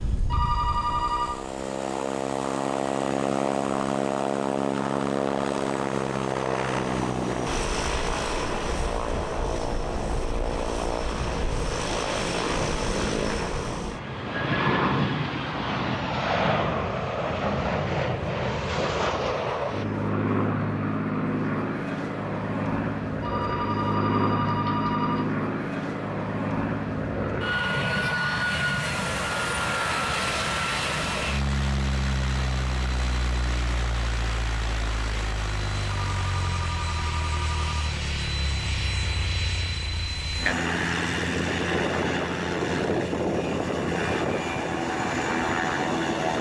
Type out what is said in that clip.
(no speech)